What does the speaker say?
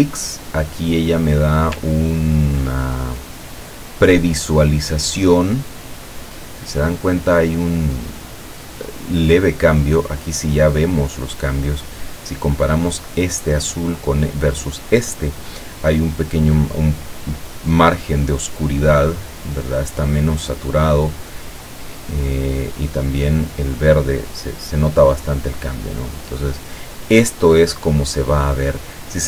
Aquí ella me da una previsualización. Si se dan cuenta, hay un leve cambio. Aquí sí ya vemos los cambios. Si comparamos este azul versus este, hay un pequeño margen de oscuridad, ¿verdad? Está menos saturado, y también el verde se nota bastante el cambio, ¿no? Entonces esto es como se va a ver.